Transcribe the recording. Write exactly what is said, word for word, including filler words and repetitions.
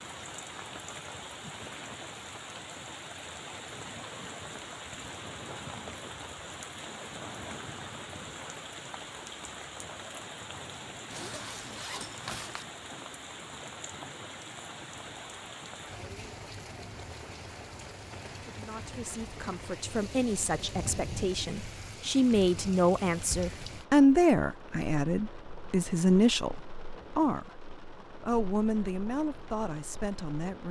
Received comfort from any such expectation. She made no answer. And there, I added, is his initial, R. Oh, woman, the amount of thought I spent on that